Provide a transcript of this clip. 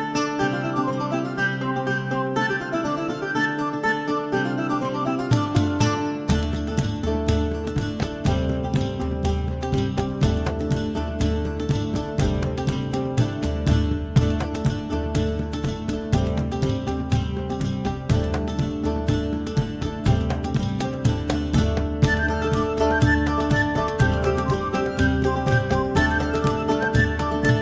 (no speech)